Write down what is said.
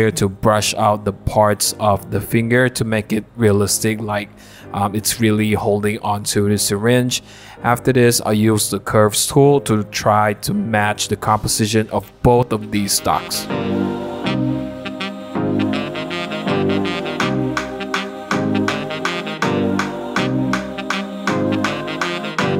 to brush out the parts of the finger to make it realistic, like it's really holding onto the syringe. After this, I use the curves tool to try to match the composition of both of these stocks.